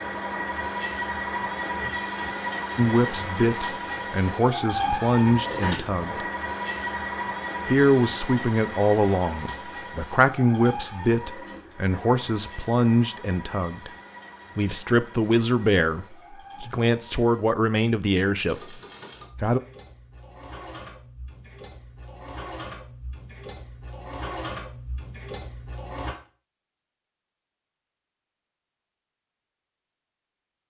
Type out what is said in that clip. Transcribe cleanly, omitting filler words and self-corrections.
Whips bit, and horses plunged and tugged. Fear was sweeping it all along. The cracking whips bit, and horses plunged and tugged. We've stripped the Whizzer bare. He glanced toward what remained of the airship. Got it.